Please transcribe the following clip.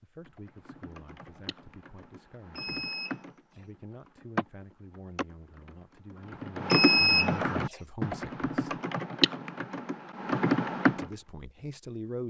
The first week of school life is apt to be quite discouraging, and we cannot too emphatically warn the young girl not to do anything that of homesickness. To this point, hastily rose